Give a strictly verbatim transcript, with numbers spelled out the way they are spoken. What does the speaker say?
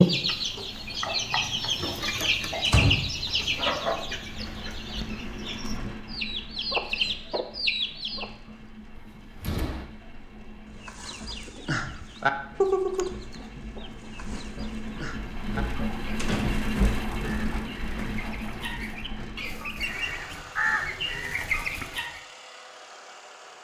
(no speech)